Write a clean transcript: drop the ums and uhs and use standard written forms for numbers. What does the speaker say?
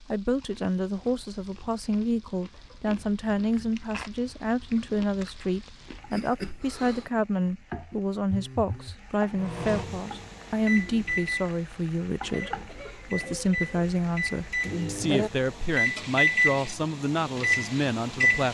I bolted under the horses of a passing vehicle, down some turnings and passages, out into another street, and up beside the cabman, who was on his box, driving a fare part. "I am deeply sorry for you, Richard," was the sympathizing answer. "See if their appearance might draw some of the Nautilus's men onto the platform."